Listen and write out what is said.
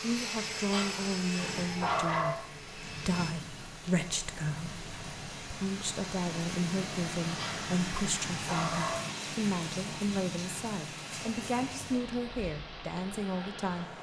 You have drawn all your own doom. Die, wretched girl. Punched a dagger in her bosom and pushed her from her. He mounted and laid him aside and began to smooth her hair, dancing all the time